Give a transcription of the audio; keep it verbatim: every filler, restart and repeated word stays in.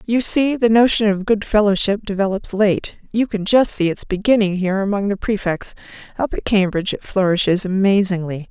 You see, the notion of good fellowship develops late. You can just see its beginning here among the prefects. Up at Cambridge it flourishes amazingly.